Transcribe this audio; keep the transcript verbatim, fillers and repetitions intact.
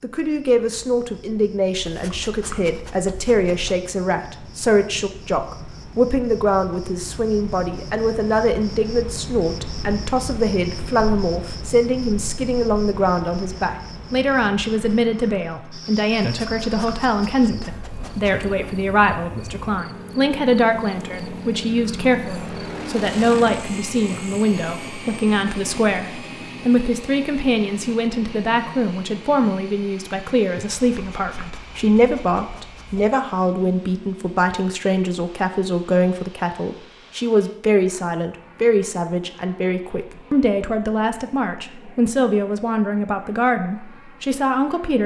The kudu gave a snort of indignation and shook its head as a terrier shakes a rat. So it shook Jock, whipping the ground with his swinging body, and with another indignant snort and toss of the head flung him off, sending him skidding along the ground on his back. Later on she was admitted to bail, and Diana took her to the hotel in Kensington, there to wait for the arrival of Mister Klein. Link had a dark lantern, which he used carefully, so that no light could be seen from the window, looking onto the square, and with his three companions he went into the back room which had formerly been used by Clear as a sleeping apartment. She never barked, never howled when beaten for biting strangers or Kaffirs or going for the cattle. She was very silent, very savage, and very quick. One day toward the last of March, when Sylvia was wandering about the garden, she saw Uncle Peter